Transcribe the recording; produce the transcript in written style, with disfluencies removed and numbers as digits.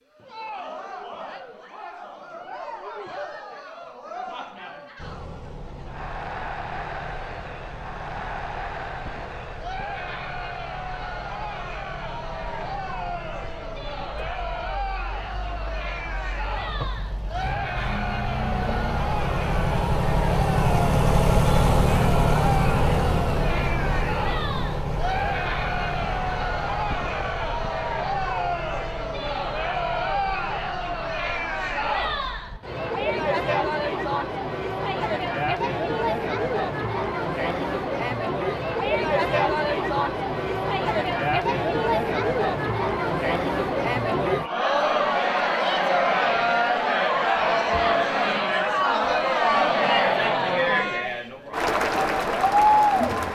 (no speech)